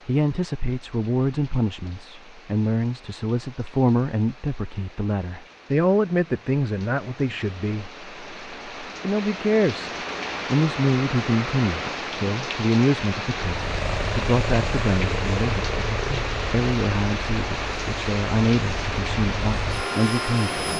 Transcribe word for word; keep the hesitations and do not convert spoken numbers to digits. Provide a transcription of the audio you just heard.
He anticipates rewards and punishments, and learns to solicit the former and deprecate the latter. They all admit that things are not what they should be, but nobody cares. In this mood he continued, till, to the amusement of the cook, he brought back the bread and later very hard seasons, which they are unable to consume at once, and returned.